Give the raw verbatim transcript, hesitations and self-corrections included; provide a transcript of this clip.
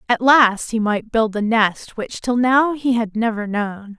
At last he might build the nest which till now he had never known.